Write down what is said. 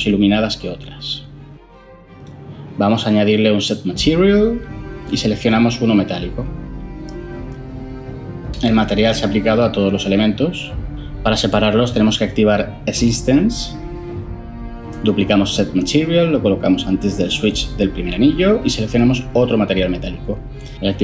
iluminadas que otras. Vamos a añadirle un Set Material y seleccionamos uno metálico. El material se ha aplicado a todos los elementos. Para separarlos tenemos que activar Assistance. Duplicamos Set Material, lo colocamos antes del switch del primer anillo y seleccionamos otro material metálico.